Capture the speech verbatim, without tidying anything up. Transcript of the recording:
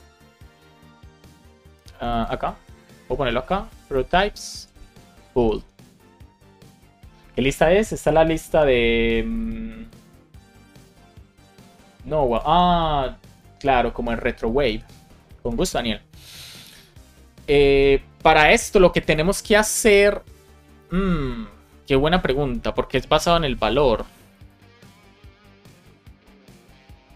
Uh, acá. Voy a ponerlo acá. Prototypes. Pool. ¿Qué lista es? Está la lista de... Um, no, well, ah, claro, como en RetroWave. Con gusto, Daniel. Eh, para esto lo que tenemos que hacer... Mmm, qué buena pregunta, porque es basado en el valor.